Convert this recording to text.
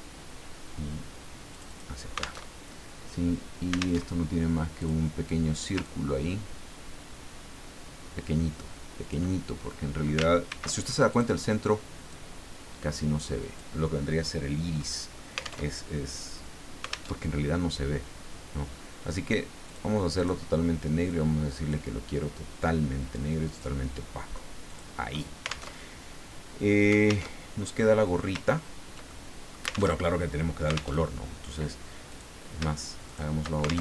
y aceptar. ¿Sí? Y esto no tiene más que un pequeño círculo ahí, pequeñito, porque en realidad, si usted se da cuenta, el centro casi no se ve. Lo que vendría a ser el iris es porque en realidad no se ve, ¿no? Así que vamos a hacerlo totalmente negro y vamos a decirle que lo quiero totalmente negro y totalmente opaco. Ahí. Nos queda la gorrita. Bueno, claro que tenemos que dar el color, ¿no? Entonces, es más, hagámoslo ahorita.